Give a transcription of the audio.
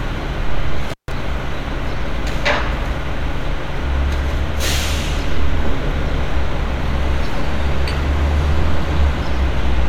(no speech)